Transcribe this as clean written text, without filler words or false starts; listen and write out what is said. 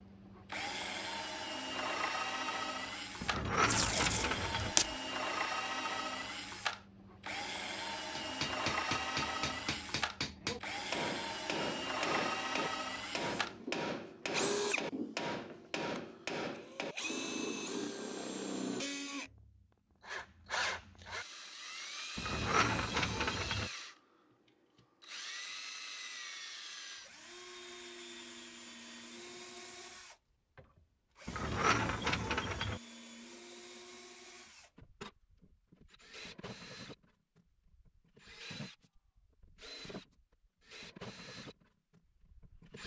(no speech)